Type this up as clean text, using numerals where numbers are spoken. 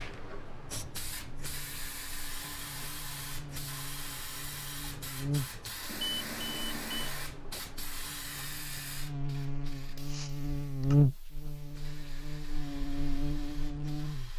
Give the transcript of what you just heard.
(no speech)